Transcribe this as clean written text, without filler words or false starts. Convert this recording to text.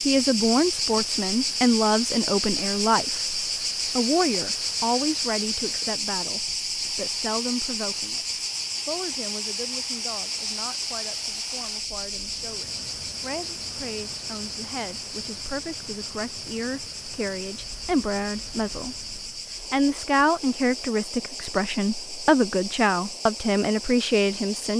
He is a born sportsman and loves an open-air life. A warrior, always ready to accept battle, but seldom provoking it. Fullerton was a good-looking dog, if not quite up to the form required in the show ring. Red Prey owns the head, which is perfect with the correct ear, carriage, and broad muzzle, and the scowl and characteristic expression of a good chow. Loved him and appreciated him since